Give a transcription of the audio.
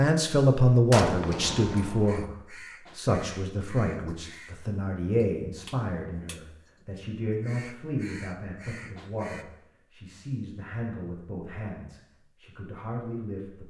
Glance fell upon the water which stood before her. Such was the fright which the Thénardier inspired in her, that she dared not flee without that bucket of water. She seized the handle with both hands. She could hardly lift the